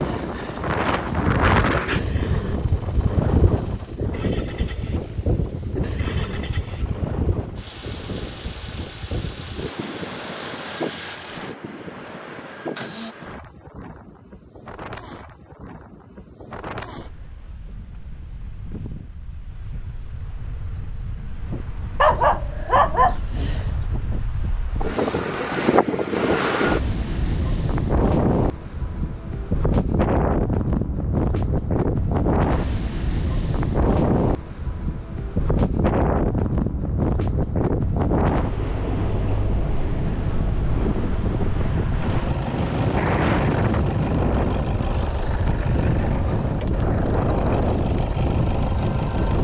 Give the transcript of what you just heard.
(no speech)